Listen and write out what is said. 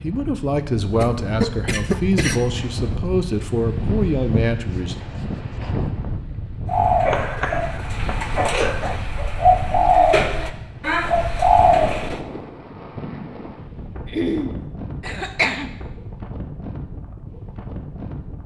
He would have liked as well to ask her how feasible she supposed it for a poor young man to reach.